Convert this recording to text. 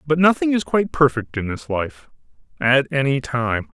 But nothing is quite perfect in this life, at any time.